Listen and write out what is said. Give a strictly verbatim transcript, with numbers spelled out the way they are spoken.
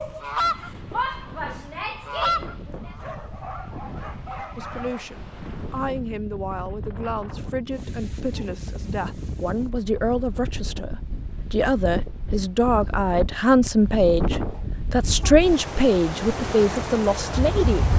Was pollution, eyeing him the while with a glance frigid and pitiless as death. One was the Earl of Rochester, the other his dark-eyed, handsome page, that strange page with the face of the lost lady.